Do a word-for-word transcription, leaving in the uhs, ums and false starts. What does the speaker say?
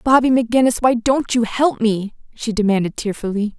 Bobby McGinnis, why don't you help me?" she demanded tearfully.